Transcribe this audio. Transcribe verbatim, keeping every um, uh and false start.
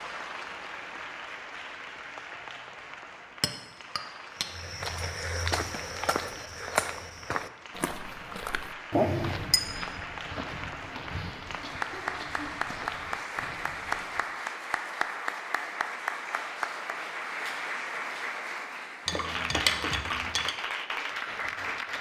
(no speech)